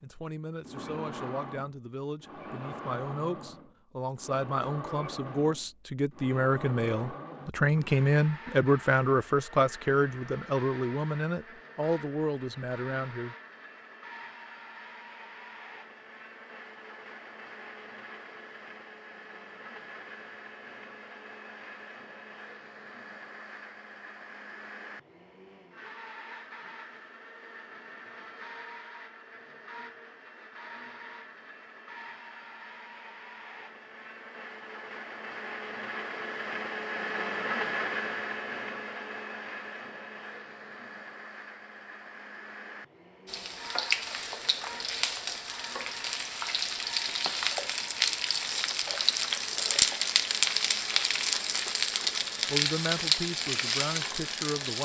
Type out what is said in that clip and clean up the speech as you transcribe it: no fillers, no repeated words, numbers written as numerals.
In 20 minutes or so I shall walk down to the village, beneath my own oaks, alongside my own clumps of gorse, to get the American mail. The train came in. Edward found her a first-class carriage with an elderly woman in it. All the world was mad around here. Over the mantelpiece was a brownish picture of the